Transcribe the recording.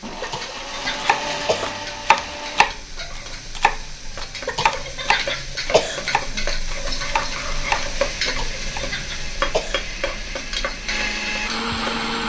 (no speech)